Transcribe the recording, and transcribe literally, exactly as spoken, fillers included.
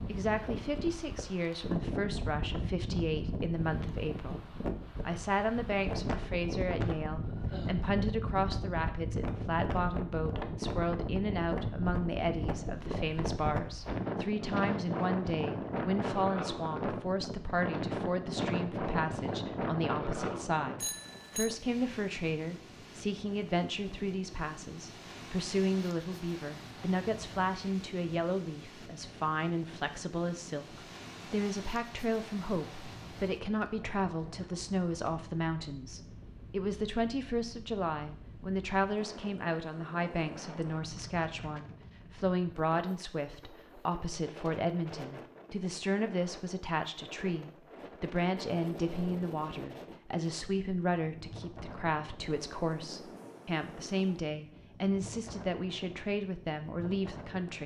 Exactly fifty-six years from the first rush of fifty-eight in the month of April, I sat on the banks of the Fraser at Yale and punted across the rapids in a flat-bottomed boat and swirled in and out among the eddies of the famous bars. Three times in one day, windfall and swamp forced the party to ford the stream for passage on the opposite side. First came the fur trader, seeking adventure through these passes, pursuing the little beaver, the nuggets flattened to a yellow leaf, as fine and flexible as silk. There is a pack trail from Hope, but it cannot be traveled till the snow is off the mountains. It was the twenty-first of July when the travelers came out on the high banks of the North Saskatchewan, flowing broad and swift, opposite Fort Edmonton. To the stern of this was attached a tree, the branch end dipping in the water, as a sweep and rudder to keep the craft to its course. Camped the same day, and insisted that we should trade with them or leave the country.